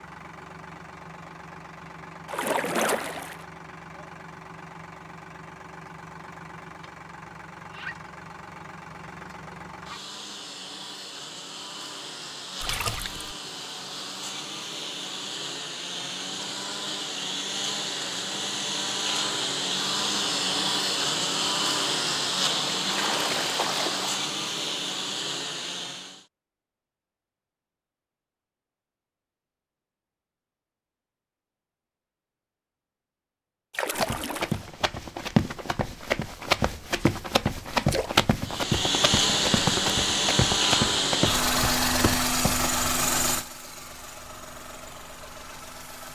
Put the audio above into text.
(no speech)